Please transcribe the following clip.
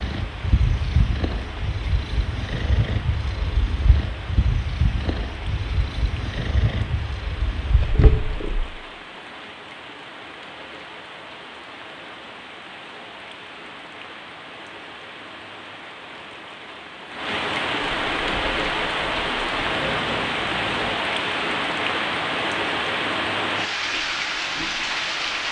(no speech)